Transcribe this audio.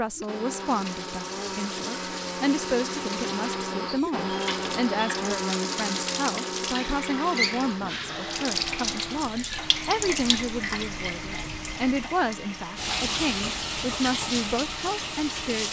Russell was fond of Beth, in short, and disposed to think it must suit them all; and as to her young friend's health, by passing all the warm months with her at Helen's Lodge, every danger would be avoided; and it was, in fact, a king which must do both health and spirits